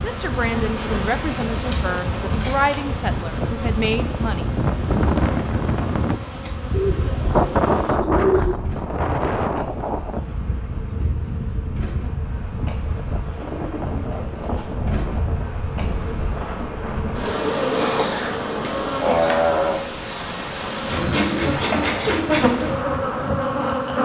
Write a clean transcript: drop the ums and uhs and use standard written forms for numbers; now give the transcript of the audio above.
Mr. Brandon was a representative firm with a thriving settler who had made money.